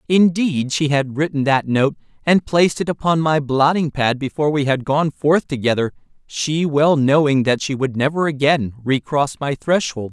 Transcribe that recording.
Indeed, she had written that note and placed it upon my blotting pad before we had gone forth together, she well knowing that she would never again recross my threshold.